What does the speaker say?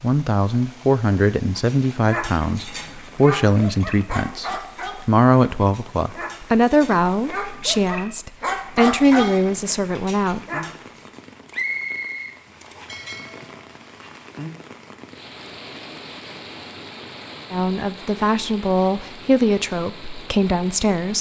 £1,475, 4 shillings and 3 pence. Tomorrow at 12 o'clock. Another row? She asked, entering the room as the servant went out. Of the fashionable heliotrope came downstairs.